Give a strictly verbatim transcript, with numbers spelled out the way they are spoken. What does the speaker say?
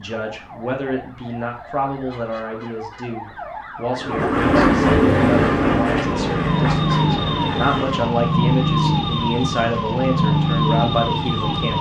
judge whether it be not probable that our ideas do, whilst we are able to see lines at certain distances, not much unlike the images in the inside of a lantern turned round by the heat of a candle.